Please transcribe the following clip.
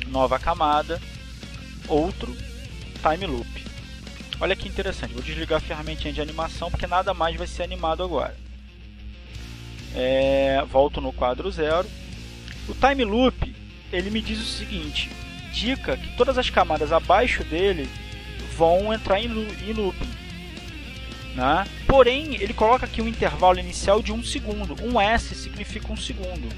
nova camada, outro time loop. Olha que interessante, vou desligar a ferramentinha de animação porque nada mais vai ser animado agora. Volto no quadro 0. O time loop, ele me diz o seguinte, indica que todas as camadas abaixo dele vão entrar em looping, né? Porém, ele coloca aqui um intervalo inicial de 1 segundo. 1S significa 1 segundo.